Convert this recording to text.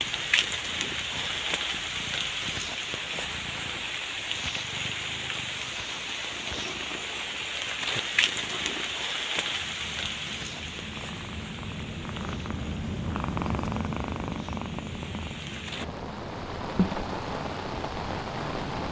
(no speech)